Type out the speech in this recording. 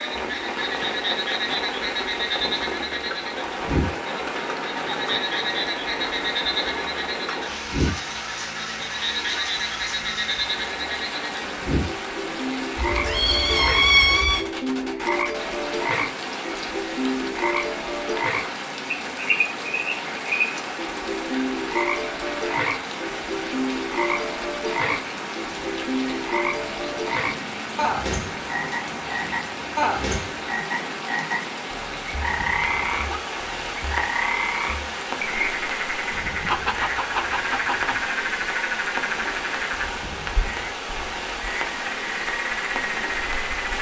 (no speech)